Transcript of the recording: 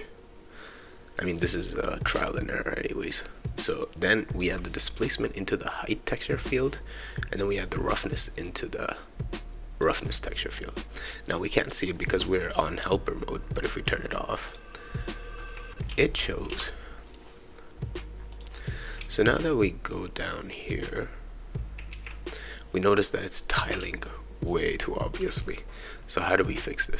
I mean, this is trial and error anyways. So then we add the displacement into the height texture field, and then we add the roughness into the roughness texture field. Now we can't see it because we're on helper mode, but if we turn it off, it shows. So now that we go down here, we notice that it's tiling way too obviously. So how do we fix this?